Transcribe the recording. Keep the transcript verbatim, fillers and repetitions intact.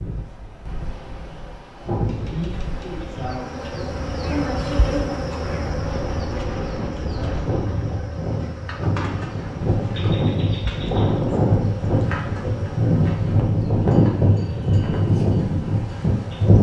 (no speech)